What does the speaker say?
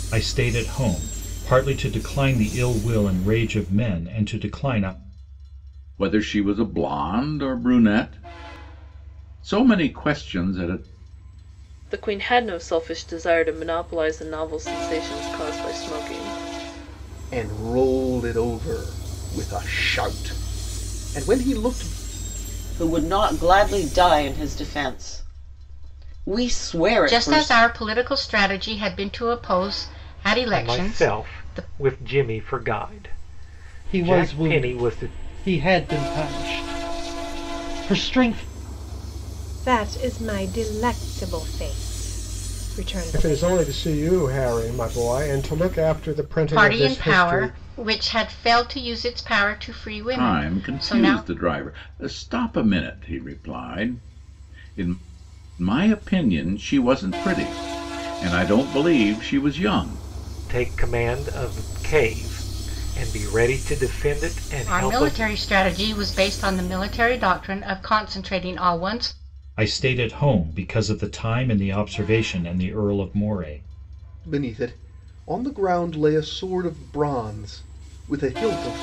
I stayed at home, partly to decline the ill will and rage of men, and to decline whether she was a blonde or brunette. So many questions at a... The Queen had no selfish desire to monopolize the novel sensations caused by smoking. And rolled it over with a shout. And when he looked... Who would not gladly die in his defense. We swear it. Just as our political strategy had been to oppose at elections... Myself, with Jimmy for guide. He was wounded. Penny was the... He had been punished. Her strength... That is my delectable fate, returned the... If it is only to see you, Harry, my boy, and to look after the printing of this history... Party in power, which had failed to use its power to free women. Time confused the driver. Stop a minute, he replied. In my opinion, she wasn't pretty, and I don't believe she was young. Take command of the cave and be ready to defend it and help us. Our military strategy was based on the military doctrine of concentrating all one's... I stayed at home because of the time and the observation and the Earl of Moray. Beneath it, on the ground lay a sword of bronze, with a hilt of